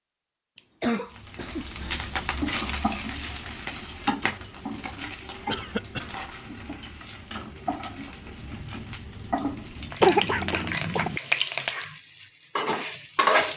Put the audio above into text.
(no speech)